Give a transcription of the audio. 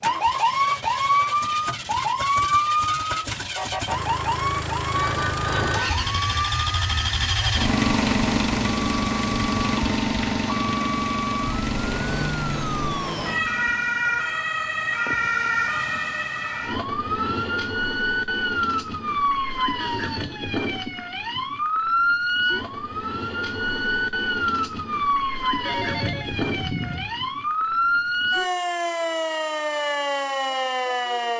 (no speech)